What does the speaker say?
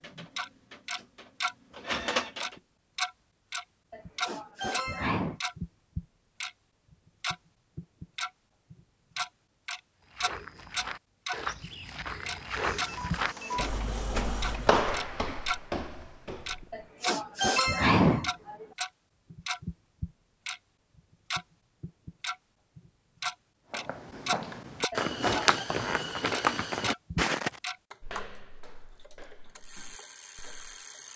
(no speech)